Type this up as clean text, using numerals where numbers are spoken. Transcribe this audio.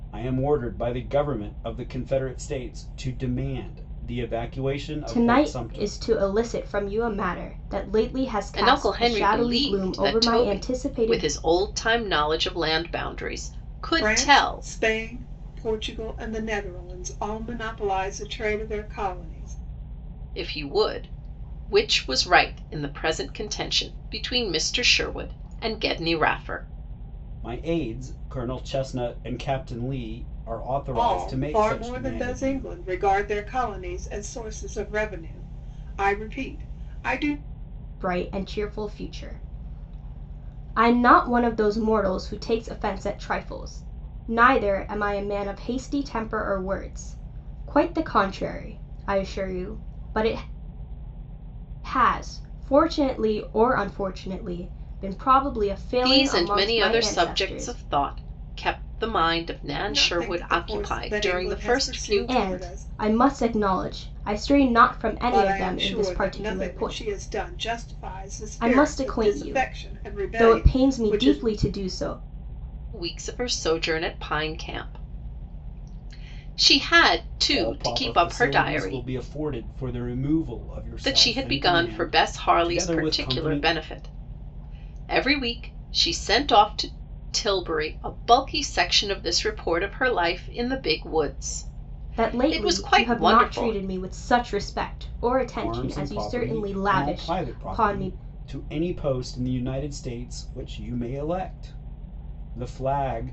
I am ordered by the government of the Confederate States to demand the evacuation of Fort Sumter. Tonight is to elicit from you a matter that lately has cast a shadowy gloom over my anticipated... with his old-time knowledge of land boundaries, could France, tell... Spain, Portugal, and the Netherlands all monopolize the trade of their colonies. If he would, which was right in the present contention between Mr. Sherwood and Gedney Raffer. My aides, Colonel Chestnut and Captain Lee, are authorized to make such demand. Far more than does England regard their colonies as sources of revenue. I repeat, I do... bright and cheerful future. I am not one of those mortals who takes offense at trifles. Neither am I a man of hasty temper or words. Quite the contrary, I assure you, but it has, fortunately or unfortunately, been probably a failing amongst my ancestors. These and many other subjects of thought kept the mind of Nan Sherwood occupied during the first few... And, I must acknowledge, I stray not from any of them in this particular point. I must acquaint you, though it pains me deeply to do so. Weeks of her sojourn at Pine Camp. She had, too, to keep up her diary will be afforded for the removal of yourself that she had begun for Bess Harley's particular benefit. Every week, she sent off to Tilbury a bulky section of this report of her life in the big woods. That lately it was quite you have wonderful. Not treated me with such respect or attention as you certainly lavish upon me. To any post in the United States which you may elect. The flag